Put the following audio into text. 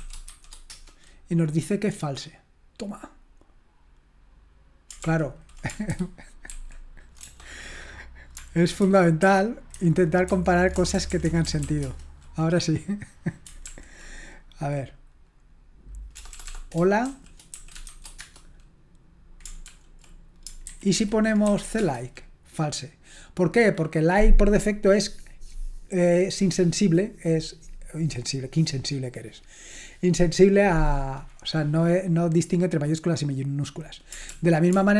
Y nos dice que es false. Toma. Claro. Es fundamental intentar comparar cosas que tengan sentido. Ahora sí. A ver. Hola. ¿Y si ponemos C-like? False. ¿Por qué? Porque like por defecto es insensible. Es insensible. Qué insensible que eres. Insensible a... O sea, no distingue entre mayúsculas y minúsculas. De la misma manera